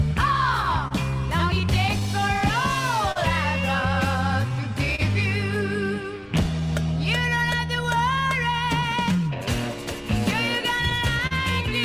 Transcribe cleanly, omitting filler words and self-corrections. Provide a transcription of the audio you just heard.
(no speech)